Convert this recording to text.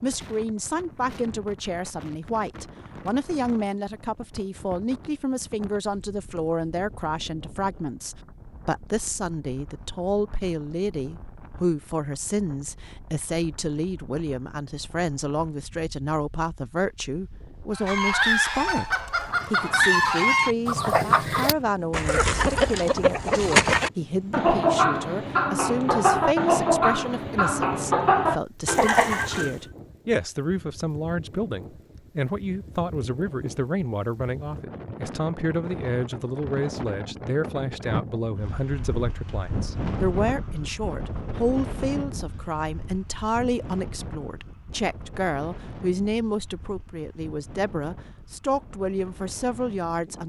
Miss Green sank back into her chair, suddenly white. One of the young men let a cup of tea fall neatly from his fingers onto the floor and there crash into fragments. But this Sunday, the tall, pale lady, who, for her sins, essayed to lead William and his friends along the straight and narrow path of virtue, was almost inspired. He could see through the trees with that caravan owner gesticulating at the door. He hid the pea shooter, assumed his famous expression of innocence, and felt distinctly cheered. Yes, the roof of some large building. And what you thought was a river is the rainwater running off it. As Tom peered over the edge of the little raised ledge, there flashed out below him hundreds of electric lights. There were, in short, whole fields of crime entirely unexplored. Checked girl, whose name most appropriately was Deborah, stalked William for several yards and